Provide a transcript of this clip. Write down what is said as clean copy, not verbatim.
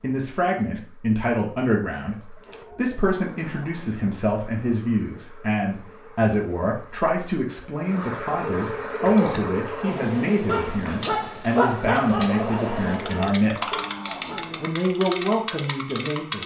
In this fragment, entitled Underground, this person introduces himself and his views, and, as it were, tries to explain the causes owing to which he has made his appearance and is bound to make his appearance in our midst. When they will welcome you to vapor,